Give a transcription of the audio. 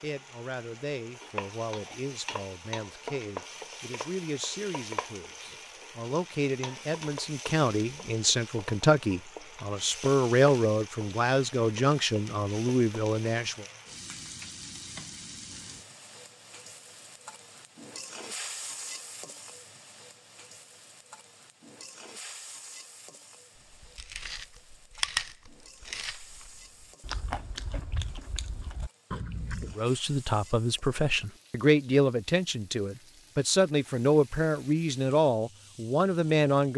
It, or rather they, for while it is called Mammoth Cave, it is really a series of caves, are located in Edmonson County in central Kentucky on a spur railroad from Glasgow Junction on the Louisville and Nashville. Rose to the top of his profession. A great deal of attention to it, but suddenly for no apparent reason at all, one of the men on